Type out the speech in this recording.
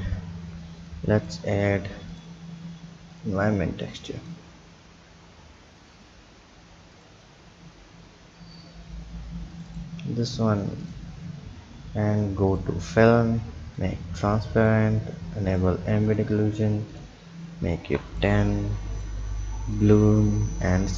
Let's add environment texture. This one, and go to film, make transparent, enable ambient occlusion, make it 10, bloom and